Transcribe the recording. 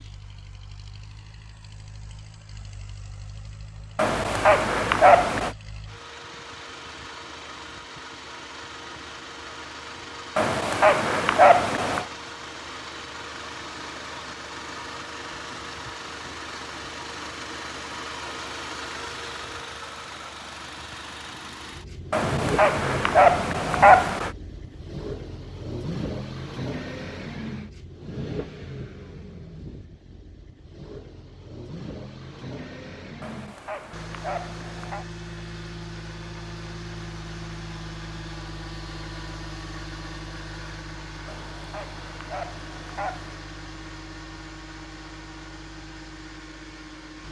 (no speech)